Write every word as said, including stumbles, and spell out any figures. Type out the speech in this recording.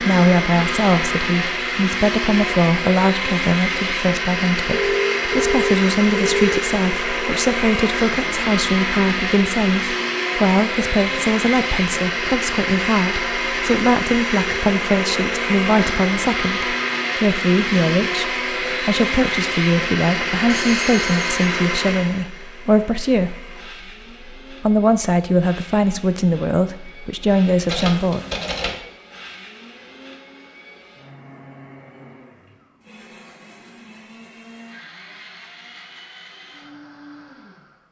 Now we are by ourselves, said he, and he spread upon the floor a large cloth erected first by Bentinck. This passage was under the street itself, which separated Fouquet's house from the park of Vincennes. Well, this pencil was a lead pencil, consequently hard, so it marked in black upon the first sheet and in white upon the second. You are free, you are rich. I shall purchase for you, if you like, a handsome estate in the vicinity of Cheverny, or of Bracieux. On the one side you will have the finest woods in the world, which join those of Chambord.